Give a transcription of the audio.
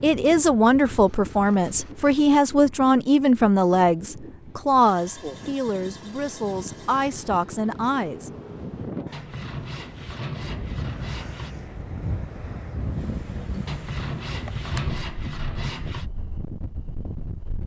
It is a wonderful performance, for he has withdrawn even from the legs, claws, feelers, bristles, eye stalks, and eyes.